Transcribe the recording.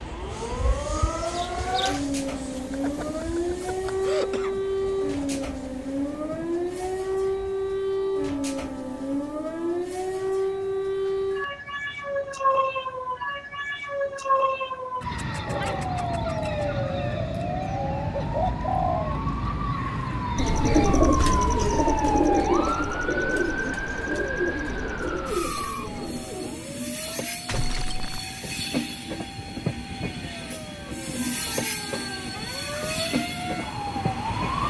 (no speech)